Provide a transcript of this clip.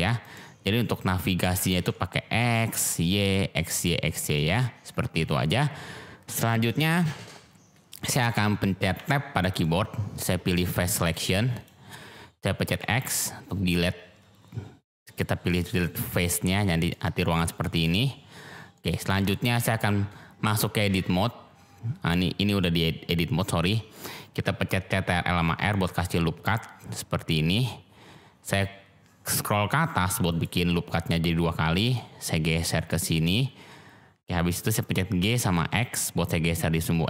ya. Jadi untuk navigasinya itu pakai X, Y, ya. Seperti itu aja. Selanjutnya saya akan pencet tab pada keyboard. Saya pilih face selection. Saya pencet X untuk delete. Kita pilih delete face-nya, jadi hati ruangan seperti ini. Oke, selanjutnya saya akan masuk ke edit mode. Nah, ini udah di edit mode, sorry. Kita pencet CTRL sama R buat kasih loop cut seperti ini. Saya scroll ke atas buat bikin loop cut-nya jadi 2 kali. Saya geser ke sini. Oke, habis itu saya pencet G sama X buat saya geser di sumbu